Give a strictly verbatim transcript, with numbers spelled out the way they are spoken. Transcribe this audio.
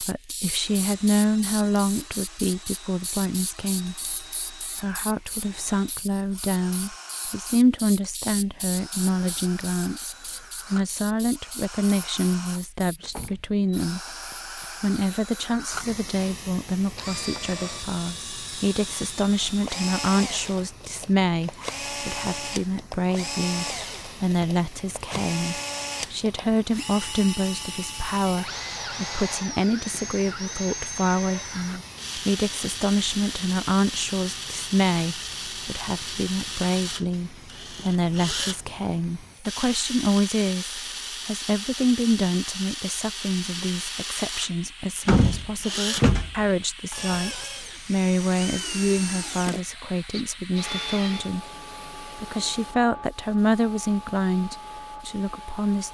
But if she had known how long it would be before the brightness came, her heart would have sunk low down. He seemed to understand her acknowledging glance, and a silent recognition was established between them. Whenever the chances of the day brought them across each other's paths, Edith's astonishment and her Aunt Shaw's dismay would have to be met bravely, and their letters came. She had heard him often boast of his power of putting any disagreeable thought far away from her. Edith's astonishment and her Aunt Shaw's dismay would have to be met bravely, and their letters came. The question always is, has everything been done to make the sufferings of these exceptions as small as possible? Carriage this light, merry way of viewing her father's acquaintance with Mister Thornton, because she felt that her mother was inclined to look upon this